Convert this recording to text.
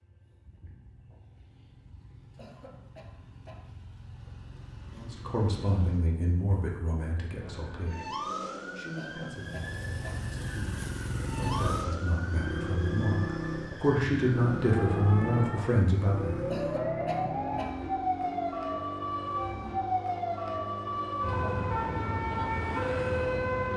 It's correspondingly in morbid romantic exaltation. That does not matter from remark, for she did not differ from her mournful friends about her.